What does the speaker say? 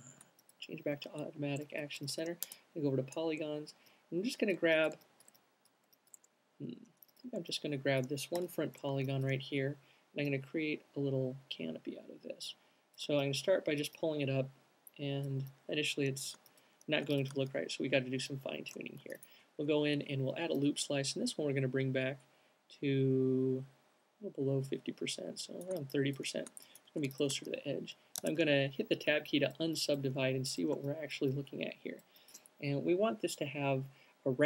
change back to Automatic Action Center. I'm going to go over to Polygons. I'm just going to grab, I think I'm just going to grab this one front polygon right here, and I'm going to create a little canopy out of this. So I'm going to start by just pulling it up, and initially it's not going to look right, so we got to do some fine tuning here. We'll go in and we'll add a loop slice, and this one we're going to bring back to a little below 50%, so around 30%. It's going to be closer to the edge. I'm going to hit the tab key to unsubdivide and see what we're actually looking at here. And we want this to have